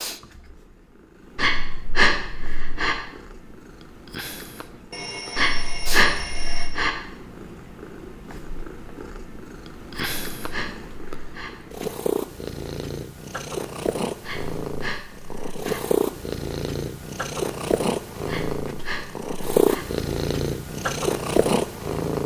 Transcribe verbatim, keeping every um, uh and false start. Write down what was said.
(no speech)